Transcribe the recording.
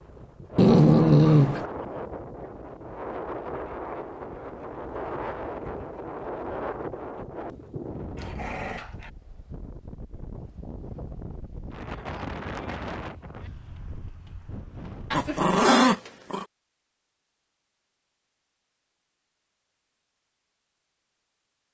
(no speech)